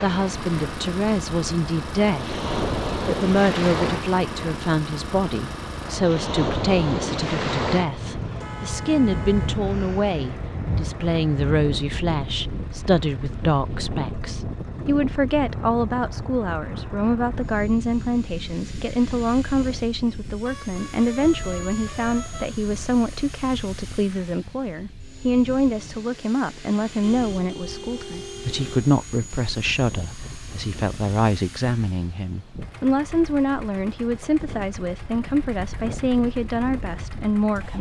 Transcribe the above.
The husband of Thérèse was indeed dead, but the murderer would have liked to have found his body so as to obtain the certificate of death. The skin had been torn away, displaying the rosy flesh, studded with dark specks. He would forget all about school hours, roam about the gardens and plantations, get into long conversations with the workmen, and eventually, when he found that he was somewhat too casual to please his employer, he enjoined us to look him up and let him know when it was school time. But he could not repress a shudder as he felt their eyes examining him. When lessons were not learned, he would sympathize with and comfort us by saying we had done our best and more